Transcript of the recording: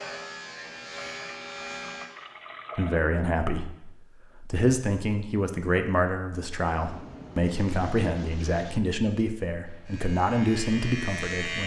and very unhappy. To his thinking, he was the great martyr of this trial, make him comprehend the exact condition of the affair, and could not induce him to be comforted when